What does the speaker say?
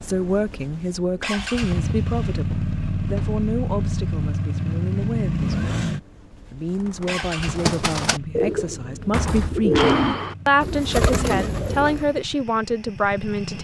So working, his work must always be profitable. Therefore no obstacle must be thrown in the way of his work. The means whereby his labor power can be exercised must be free. He laughed and shook his head, telling her that she wanted to bribe him into